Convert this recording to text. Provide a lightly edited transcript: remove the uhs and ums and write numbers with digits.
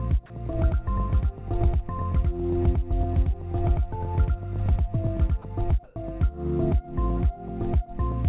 (no speech)